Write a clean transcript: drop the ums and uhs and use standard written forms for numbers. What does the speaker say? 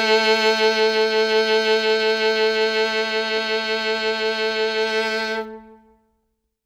(no speech)